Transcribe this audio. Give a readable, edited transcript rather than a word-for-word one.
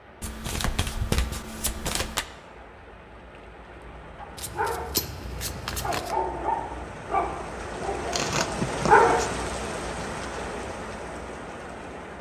(no speech)